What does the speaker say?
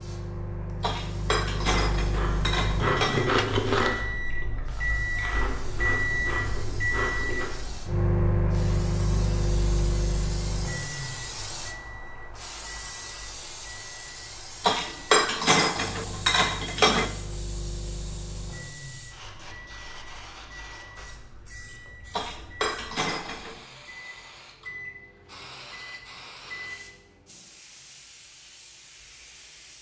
(no speech)